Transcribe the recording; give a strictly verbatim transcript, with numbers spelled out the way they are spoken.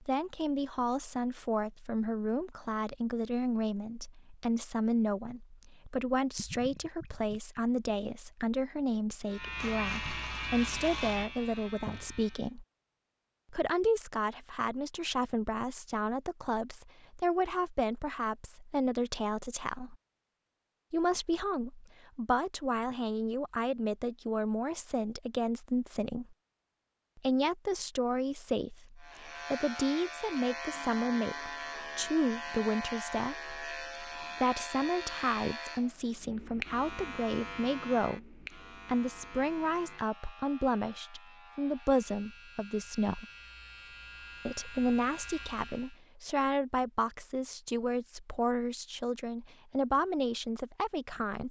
Then came the hall sun forth from her room clad in glittering raiment, and summoned no one, but went straight to her place on the dais under her namesake the lamp, and stood there a little without speaking. Could Undine Scott have had Mister Chaffanbrass down at the clubs, there would have been, perhaps, another tale to tell. You must be hung, but while hanging you I admit that you are more sinned against than sinning. And yet the story saith, that the deeds that make the summer make, to the winter's death, that summer tides unceasing from out the grave may grow, and the spring rise up unblemished from the bosom of the snow. It in the nasty cabin, surrounded by boxes, stewards, porters, children, and abominations of every kind,